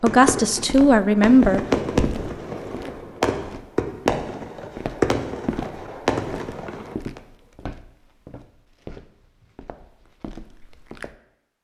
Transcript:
Augustus too, I remember.